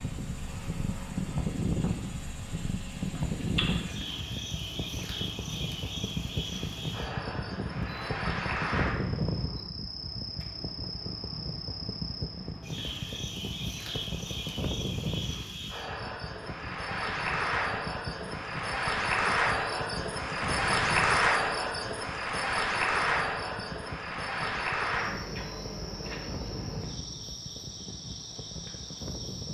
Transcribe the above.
(no speech)